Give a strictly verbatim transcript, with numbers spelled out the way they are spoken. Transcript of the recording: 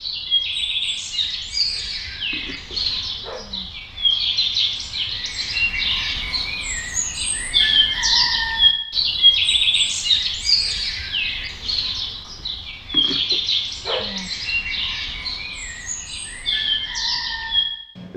(no speech)